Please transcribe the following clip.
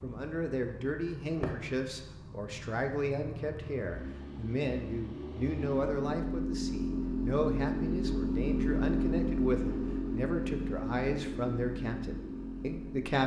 From under their dirty handkerchiefs or straggly unkempt hair, the men who knew no other life but the sea, no happiness or danger unconnected with it, never took their eyes from their captain. The captain